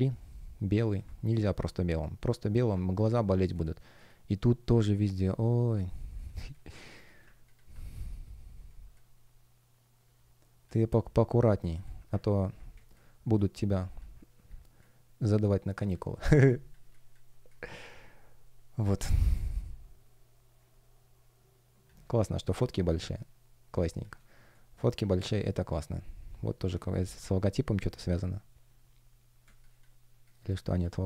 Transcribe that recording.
белый, нельзя просто белым. Просто белым глаза болеть будут. И тут тоже везде, ой. Ты поаккуратней, а то будут тебя задавать на каникулы. Вот. Классно, что фотки большие. Классненько. Фотки большие, это классно. Вот тоже с логотипом что-то связано. Или что? А нет,